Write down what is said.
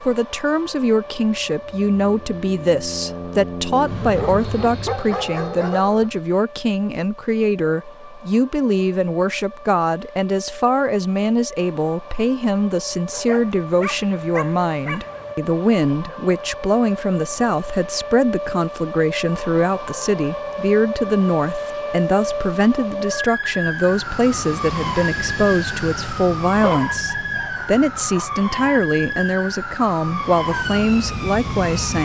For the terms of your kingship you know to be this, that taught by orthodox preaching the knowledge of your King and Creator, you believe and worship God, and as far as man is able, pay him the sincere devotion of your mind. The wind, which, blowing from the south, had spread the conflagration throughout the city, veered to the north, and thus prevented the destruction of those places that had been exposed to its full violence. Then it ceased entirely, and there was a calm, while the flames likewise sank.